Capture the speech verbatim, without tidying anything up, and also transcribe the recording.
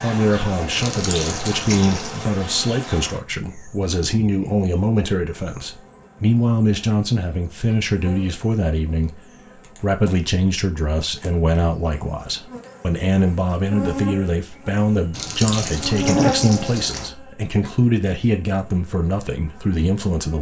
and thereupon shut the door, which being but of slight construction, was as he knew only a momentary defense. Meanwhile, Miss Johnson, having finished her duties for that evening, rapidly changed her dress and went out likewise. When Anne and Bob entered the theater, they found that Jock had taken excellent places and concluded that he had got them for nothing through the influence of the